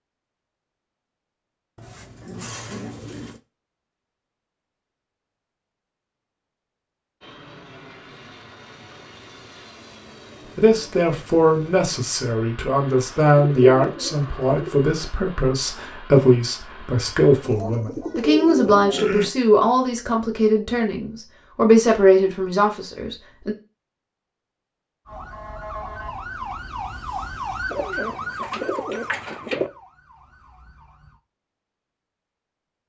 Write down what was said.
It is therefore necessary to understand the arts employed for this purpose, at least by skillful women. The king was obliged to pursue all these complicated turnings, or be separated from his officers.